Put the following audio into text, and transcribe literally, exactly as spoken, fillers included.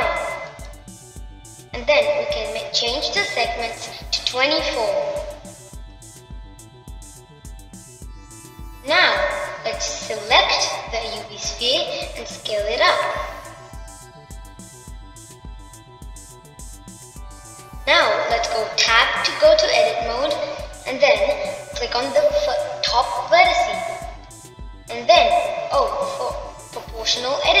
And then we can make, change the segments to twenty-four. Now, let's select the U V sphere and scale it up. Now, let's go tab to go to edit mode and then click on the top vertices. And then, oh, for proportional edit.